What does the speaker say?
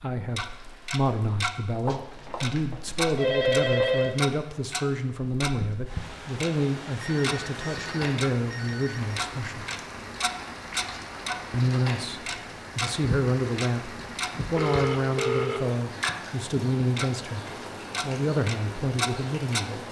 I have modernized the ballad, indeed spoiled it altogether, for I've made up this version from the memory of it, with only, I fear, just a touch here and there of the original expression. Anyone else? I can see her under the lamp, with one arm round the little fellow who stood leaning against her, while the other hand pointed with a knitting needle.